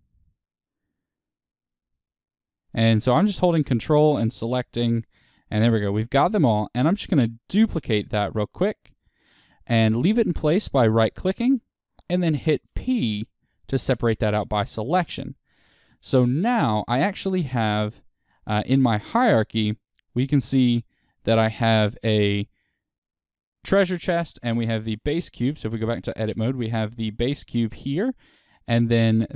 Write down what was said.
And so I'm just holding Control and selecting, and there we go. We've got them all, and I'm just going to duplicate that real quick and leave it in place by right-clicking, and then hit P to separate that out by selection. So now I actually have, in my hierarchy, we can see that I have a treasure chest and we have the base cube. So if we go back to edit mode, we have the base cube here, and then